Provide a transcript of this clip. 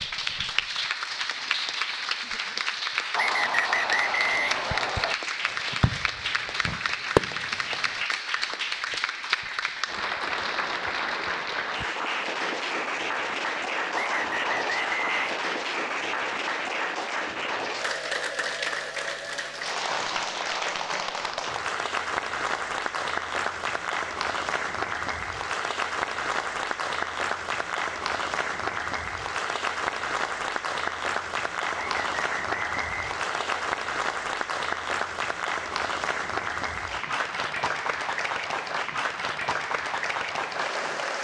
(no speech)